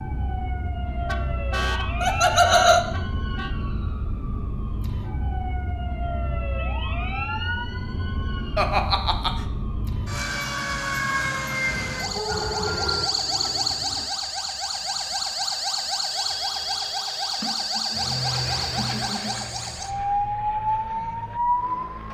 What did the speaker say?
(no speech)